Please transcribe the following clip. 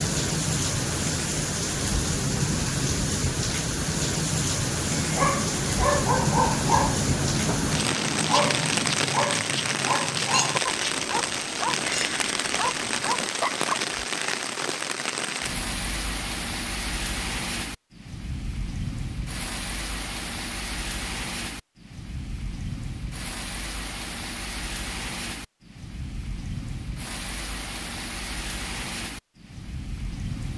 (no speech)